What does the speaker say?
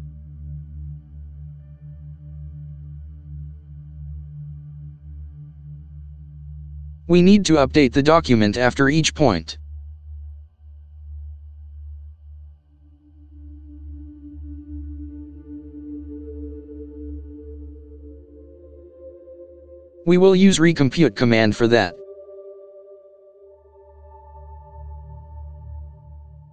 We need to update the document after each point. We will use recompute command for that.